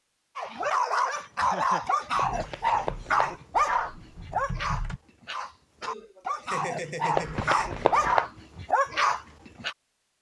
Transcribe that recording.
(no speech)